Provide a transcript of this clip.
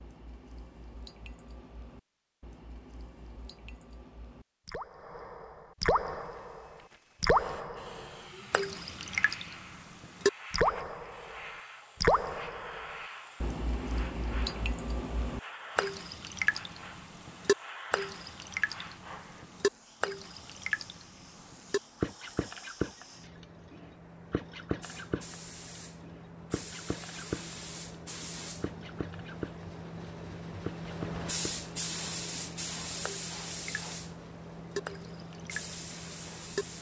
(no speech)